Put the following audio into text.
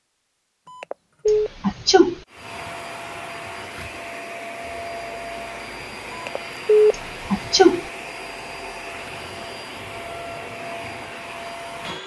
achoo, achoo.